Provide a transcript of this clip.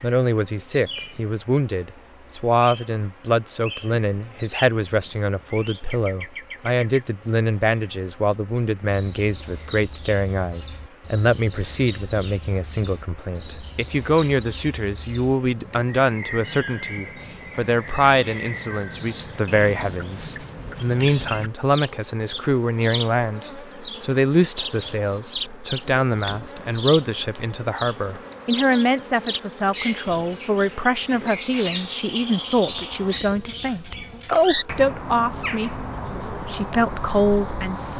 Not only was he sick, he was wounded. Swathed in blood-soaked linen, his head was resting on a folded pillow. I undid the linen bandages while the wounded man gazed with great staring eyes, and let me proceed without making a single complaint. "If you go near the suitors, you will be undone to a certainty, for their pride and insolence reach the very heavens." In the meantime Telemachus and his crew were nearing land, so they loosed the sails, took down the mast, and rowed the ship into the harbour. In her immense effort for self-control, for repression of her feelings, she even thought that she was going to faint. "Oh, don't ask me." She felt cold and